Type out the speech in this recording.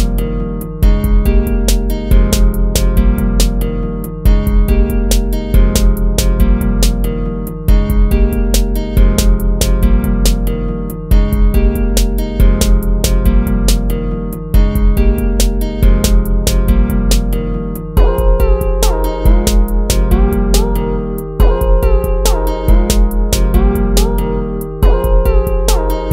(no speech)